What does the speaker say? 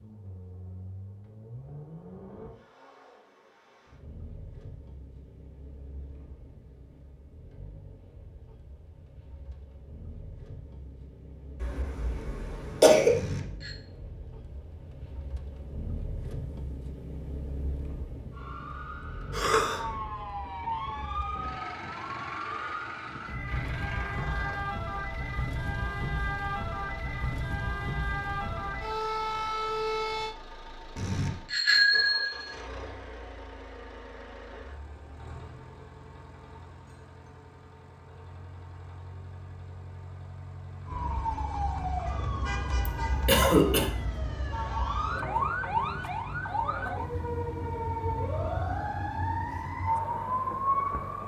(no speech)